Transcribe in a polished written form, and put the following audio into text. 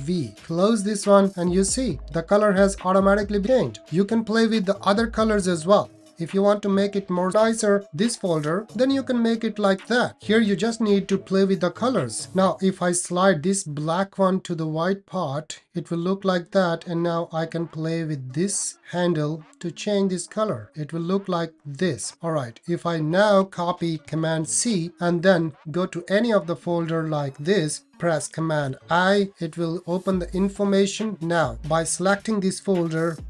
V. Close this one and you see the color has automatically changed. You can play with the other colors as well. If you want to make it more nicer, this folder, then you can make it like that. Here you just need to play with the colors. Now if I slide this black one to the white part, it will look like that, and now I can play with this handle to change this color. It will look like this. Alright, if I now copy Command C and then go to any of the folder like this, press Command I, it will open the information. Now by selecting this folder,